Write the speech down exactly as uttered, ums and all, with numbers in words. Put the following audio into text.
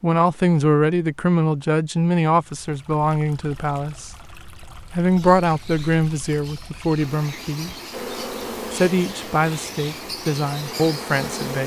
When all things were ready, the criminal judge and many officers belonging to the palace, having brought out the Grand Vizier with the forty Bermukkees, set each by the stake designed to hold France at bay.